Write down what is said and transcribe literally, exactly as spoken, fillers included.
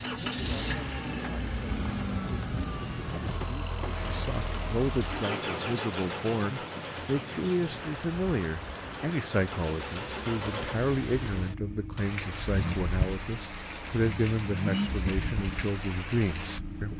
The soft cloth itself is visible foreign, though curiously familiar. Any psychologist who is entirely ignorant of the claims of psychoanalysis could have given this explanation in children's dreams.